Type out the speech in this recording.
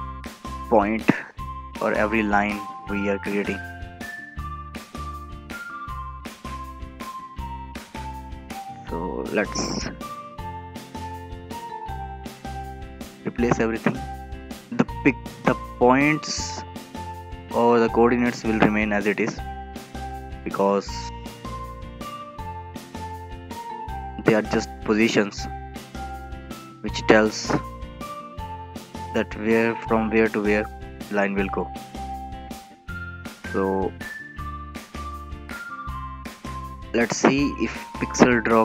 point or every line we are creating. So let's replace everything. The points or the coordinates will remain as it is because they are just positions which tells that from where to where line will go. So let's see if Pixel Draw